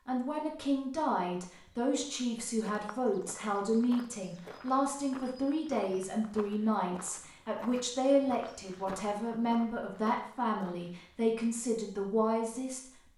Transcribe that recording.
And when a king died, those chiefs who had votes held a meeting, lasting for 3 days and 3 nights, at which they elected whatever member of that family they considered the wisest,